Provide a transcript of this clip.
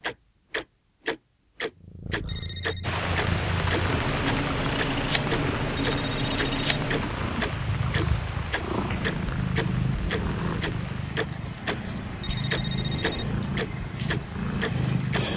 (no speech)